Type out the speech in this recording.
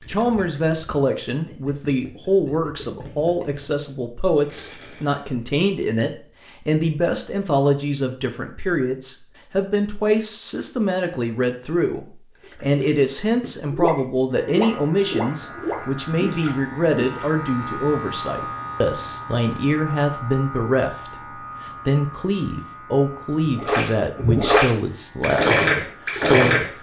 Chalmers' vast collection, with the whole works of all accessible poets not contained in it, and the best anthologies of different periods, have been twice systematically read through, and it is hence improbable that any omissions which may be regretted are due to oversight. Thus thine ear hath been bereft. Then cleave, O cleave to that which still is left. For